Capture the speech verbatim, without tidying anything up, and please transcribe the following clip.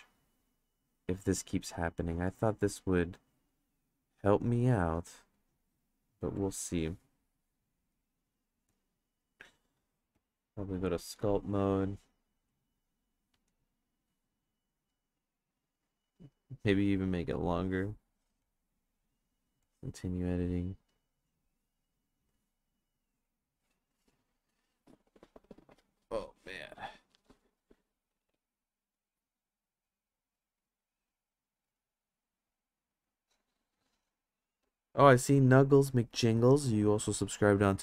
if this keeps happening. I thought this would help me out, but we'll see. Probably go to sculpt mode. Maybe even make it longer. Continue editing. Oh man. Oh, I see Nuggles McJingles. You also subscribed on